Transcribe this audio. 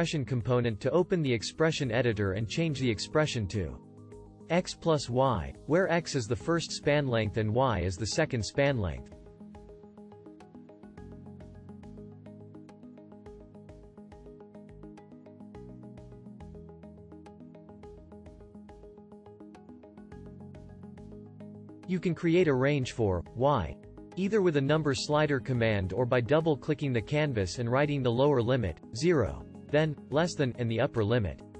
expression component to open the expression editor and change the expression to x plus y, where x is the first span length and y is the second span length. You can create a range for y either with a number slider command or by double-clicking the canvas and writing the lower limit, 0, then, less than, and the upper limit.